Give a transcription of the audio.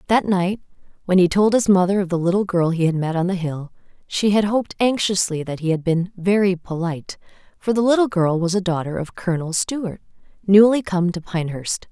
That night, when he told his mother of the little girl he had met on the hill, she had hoped anxiously that he had been very polite, for the little girl was a daughter of Colonel Stuart, newly come to Pinehurst.